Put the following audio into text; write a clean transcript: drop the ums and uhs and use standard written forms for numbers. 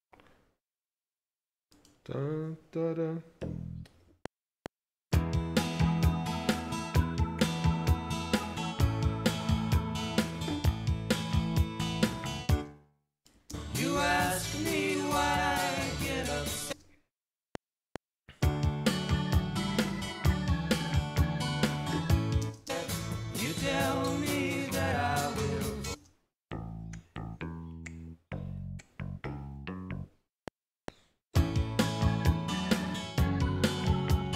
You ask me why I get upset. You tell me that I will.